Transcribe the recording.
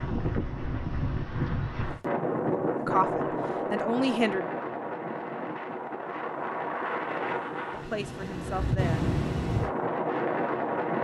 coffin, and only hindered place for himself there.